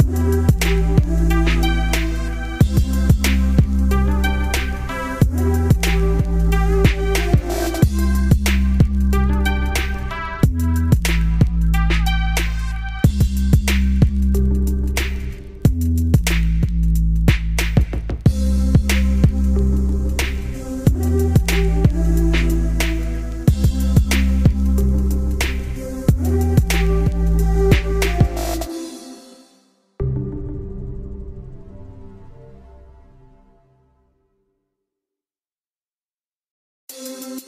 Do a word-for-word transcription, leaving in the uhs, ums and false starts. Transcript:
(no speech)